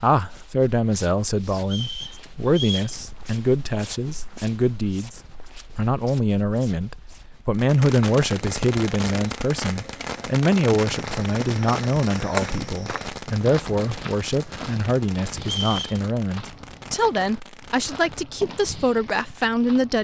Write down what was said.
"Ah, fair damosel," said Balin, "worthiness, and good tatches, and good deeds, are not only in arrayment, but manhood and worship is hid within man's person, and many a worshipful knight is not known unto all people, and therefore worship and hardiness is not in arrayment." "Till then, I should like to keep this photograph found in the